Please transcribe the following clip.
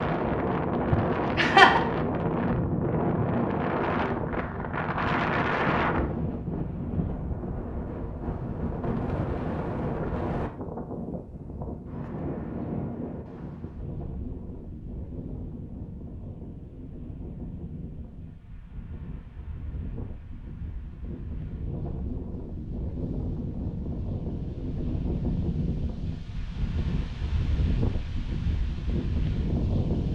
(no speech)